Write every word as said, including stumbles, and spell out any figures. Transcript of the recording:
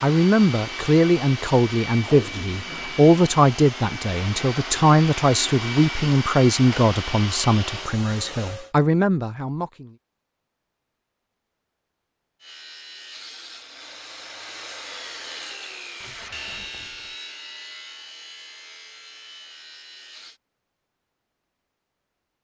I remember clearly and coldly and vividly all that I did that day until the time that I stood weeping and praising God upon the summit of Primrose Hill. I remember how mockingly